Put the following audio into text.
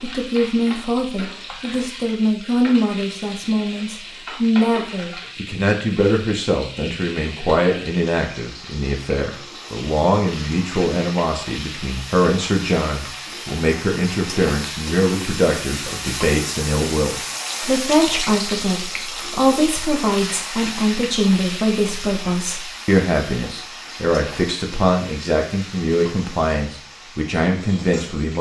Pick up you of my father, who disturbed my grandmother's last moments. Never. She cannot do better herself than to remain quiet and inactive in the affair. The long and mutual animosity between her and Sir John will make her interference merely productive of debates and ill will. The French architect always provides an antechamber for this purpose. Your happiness, ere I fixed upon exacting from you a compliance which I am convinced will be